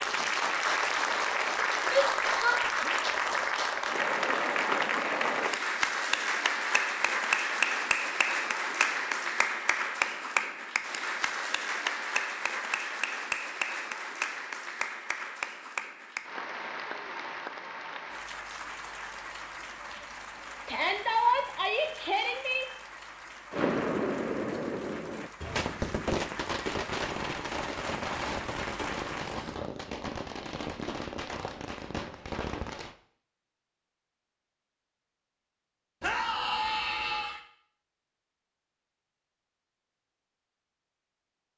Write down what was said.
$10? Are you kidding me?